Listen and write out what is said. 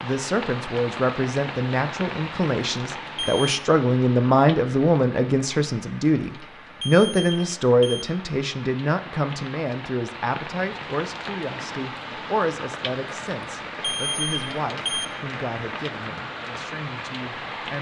The serpent's words represent the natural inclinations that were struggling in the mind of the woman against her sense of duty. Note that in the story, the temptation did not come to man through his appetite or his curiosity or his aesthetic sense, but through his wife, whom God had given him. It's strange to you.